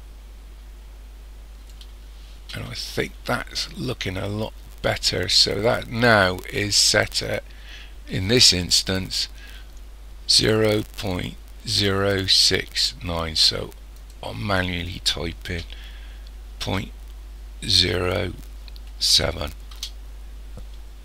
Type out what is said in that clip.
and I think that's looking a lot better. So that now is set at, in this instance, 0.069. so I'll manually type in 0.07.